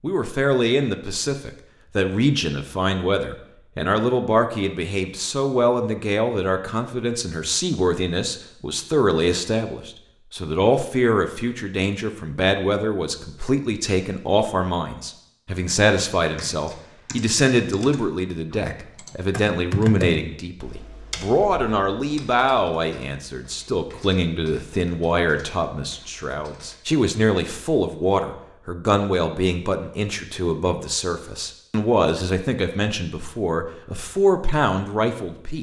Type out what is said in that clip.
We were fairly in the Pacific, that region of fine weather, and our little barkie had behaved so well in the gale that our confidence in her seaworthiness was thoroughly established, so that all fear of future danger from bad weather was completely taken off our minds. Having satisfied himself, he descended deliberately to the deck, evidently ruminating deeply. "Broad on our lee bow," I answered, still clinging to the thin wire topmast shrouds. She was nearly full of water, her gunwale being but an inch or two above the surface, and was, as I think I've mentioned before, a 4-pound rifled piece.